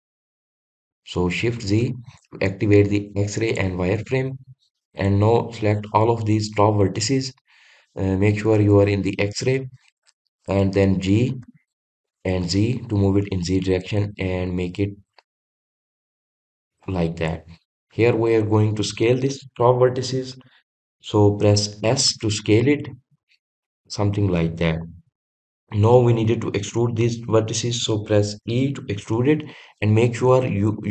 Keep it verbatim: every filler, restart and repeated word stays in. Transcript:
So Shift Z to activate the X-ray and wireframe. And now select all of these top vertices. Uh, make sure you are in the X-ray, and then G and Z to move it in Z direction and make it like that. Here we are going to scale these top vertices. So press S to scale it, something like that. Now we needed to extrude these vertices, so press E to extrude it and make sure you